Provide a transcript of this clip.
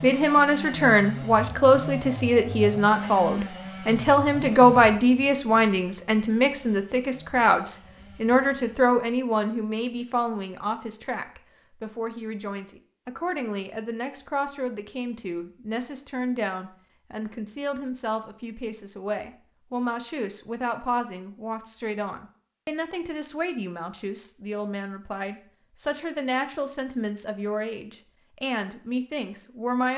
Bid him on his return watch closely to see that he is not followed, and tell him to go by devious windings and to mix in the thickest crowds, in order to throw any one who may be following off his track before he rejoins you." Accordingly, at the next crossroad they came to, Nessus turned down and concealed himself a few paces away, while Malchus, without pausing, walked straight on. "Say nothing to dissuade you, Malchus," the old man replied, "such are the natural sentiments of your age, and, methinks, were my